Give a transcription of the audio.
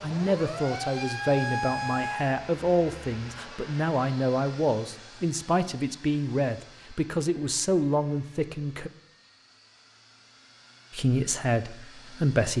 I never thought I was vain about my hair of all things, but now I know I was, in spite of its being red, because it was so long and thick and shaking its head, and Bessie